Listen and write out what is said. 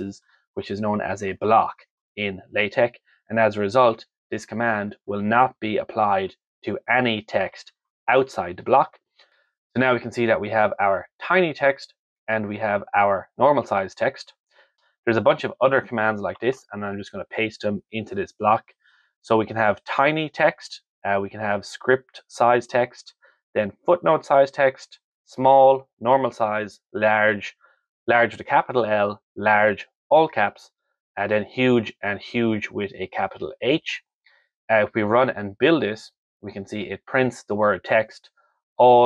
which is known as a block in LaTeX, and as a result, this command will not be applied to any text outside the block. So now we can see that we have our tiny text and we have our normal size text. There's a bunch of other commands like this, and I'm just going to paste them into this block. So we can have tiny text, we can have script size text, then footnote size text, small, normal size, large, large with a capital L, large, all caps, and then huge and huge with a capital H. If we run and build this, we can see it prints the word text all